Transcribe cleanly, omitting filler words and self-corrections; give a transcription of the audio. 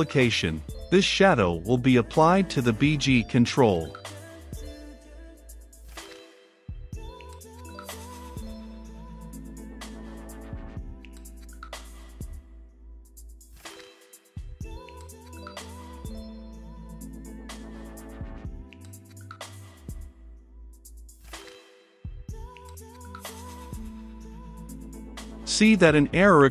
application. This shadow will be applied to the BG control. See that an error